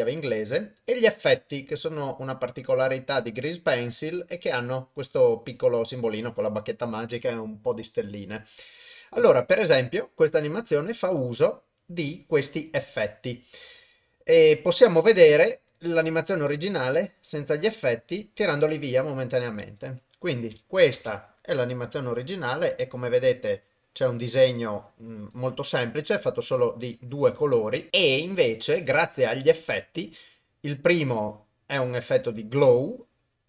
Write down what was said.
inglese, e gli effetti, che sono una particolarità di Grease Pencil e che hanno questo piccolo simbolino con la bacchetta magica e un po' di stelline. Allora, per esempio, questa animazione fa uso di questi effetti e possiamo vedere l'animazione originale senza gli effetti tirandoli via momentaneamente. Quindi questa è l'animazione originale e come vedete c'è un disegno molto semplice, fatto solo di 2 colori, e invece grazie agli effetti, il primo è un effetto di glow,